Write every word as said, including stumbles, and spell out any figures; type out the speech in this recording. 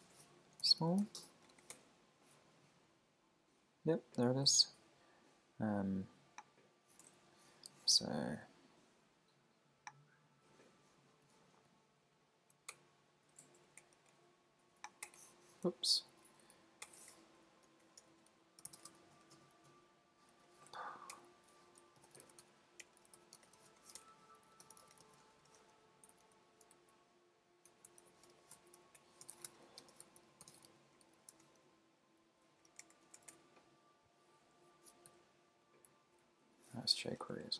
small. Yep, there it is. Um, so oops. That's jQuery as